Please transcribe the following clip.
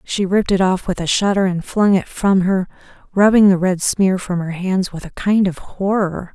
She ripped it off with a shudder and flung it from her, rubbing the red smear from her hands with a kind of horror.